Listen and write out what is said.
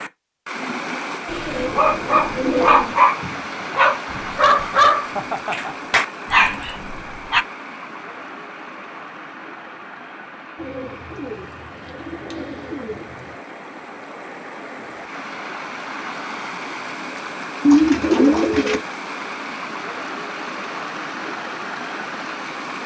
(no speech)